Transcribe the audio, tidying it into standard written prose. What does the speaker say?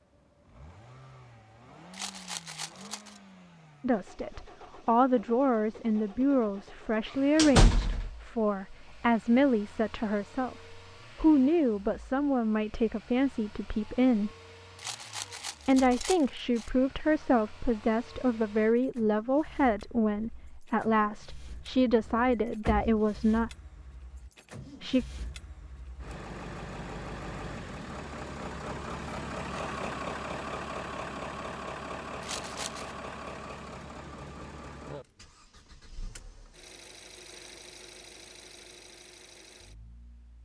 dusted, all the drawers in the bureaus freshly arranged, for, as Milly said to herself, who knew but someone might take a fancy to peep in? And I think she proved herself possessed of a very level head when, at last, she decided that it was not.